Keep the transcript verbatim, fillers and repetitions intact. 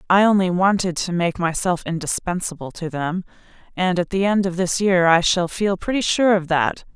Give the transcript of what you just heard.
I only wanted to make myself indispensable to them, and at the end of this year I shall feel pretty sure of that.